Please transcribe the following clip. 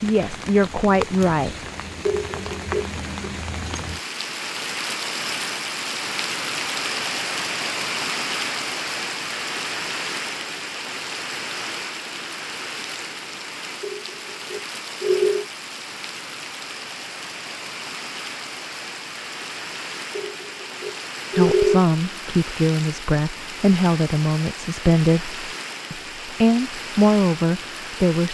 Yes, you're quite right. Help some, Keith drew in his breath and held it a moment suspended. And, moreover, there were